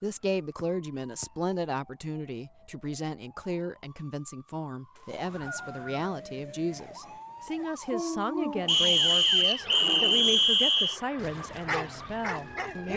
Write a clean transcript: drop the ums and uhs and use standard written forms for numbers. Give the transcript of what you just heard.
This gave the clergyman a splendid opportunity to present in clear and convincing form the evidence for the reality of Jesus. Sing us his song again, brave Orpheus, that we may forget the sirens and their spell.